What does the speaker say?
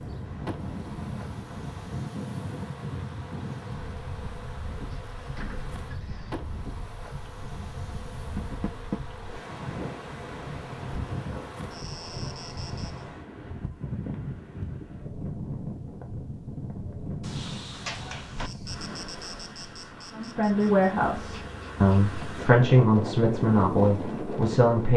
Friendly warehouse. Frenching on Smith's Monopoly was selling